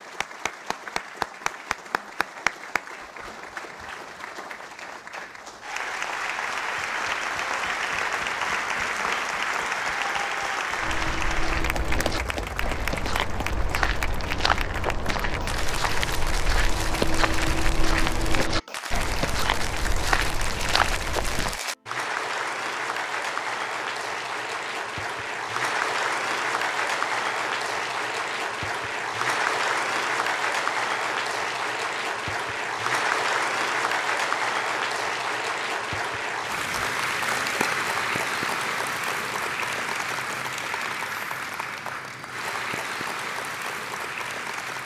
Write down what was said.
(no speech)